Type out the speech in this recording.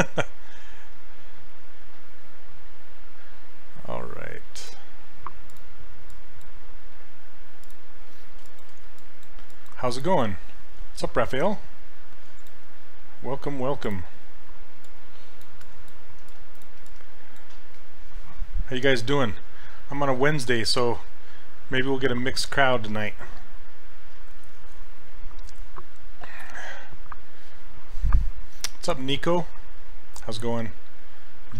All right. How's it going? What's up, Raphael? Welcome, welcome. How you guys doing? I'm on a Wednesday, so maybe we'll get a mixed crowd tonight. What's up, Nico? How's it going?